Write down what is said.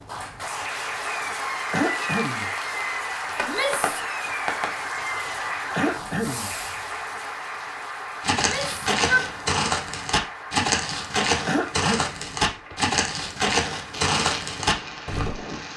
(no speech)